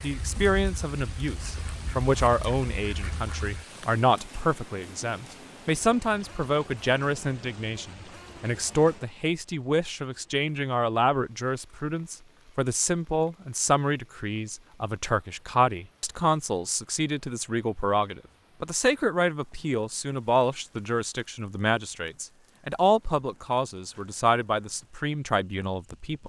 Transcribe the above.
the experience of an abuse, from which our own age and country are not perfectly exempt, may sometimes provoke a generous indignation, and extort the hasty wish of exchanging our elaborate jurisprudence for the simple and summary decrees of a Turkish Qadi. Consuls succeeded to this regal prerogative, but the sacred right of appeal soon abolished the jurisdiction of the magistrates, and all public causes were decided by the supreme tribunal of the people.